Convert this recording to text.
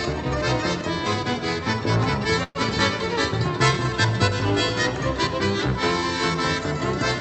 (no speech)